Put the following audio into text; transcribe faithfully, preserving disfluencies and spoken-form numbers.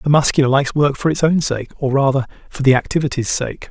The muscular likes work for its own sake, or rather, for the activity's sake.